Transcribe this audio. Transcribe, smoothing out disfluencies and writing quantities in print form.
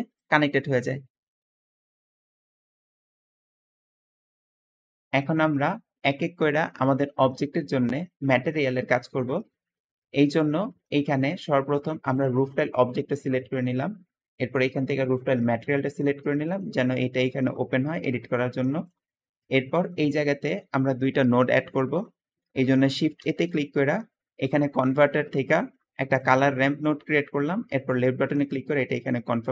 Connected হয়ে যায়। এখন আমরা এক এক করে আমাদের অবজেক্টের জন্য ম্যাটেরিয়ালের কাজ করব। এই জন্য এইখানে সর্বপ্রথম আমরা রুফ টাইল অবজেক্টটা সিলেক্ট করে নিলাম। এরপর এখান থেকে রুফ টাইল ম্যাটেরিয়ালটা সিলেক্ট করে নিলাম যেন এটা এখানে ওপেন হয় এডিট করার জন্য। এরপর এই জায়গাতে আমরা দুইটা নোড অ্যাড করব। এই জন্য শিফট এতে ক্লিক করে এখানে কনভার্টার থেকে একটা কালার র্যাম্প নোড ক্রিয়েট করলাম। এরপর লেফট বাটনে ক্লিক করে এটা এখানে কনভার্ট